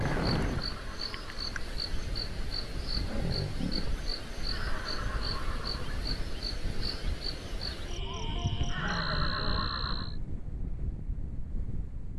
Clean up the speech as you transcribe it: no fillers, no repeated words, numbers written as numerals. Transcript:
(no speech)